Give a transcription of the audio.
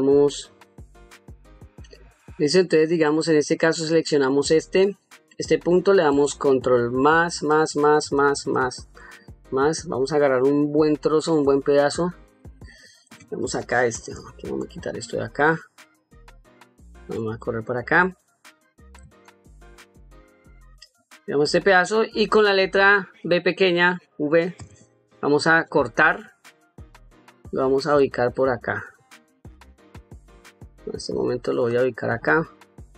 Listo, entonces digamos en este caso seleccionamos este punto, le damos control más, vamos a agarrar un buen trozo, un buen pedazo, vamos acá vamos a quitar esto de acá, vamos a correr por acá, veamos este pedazo y con la letra B pequeña, V, vamos a cortar, lo vamos a ubicar por acá. En este momento lo voy a ubicar acá,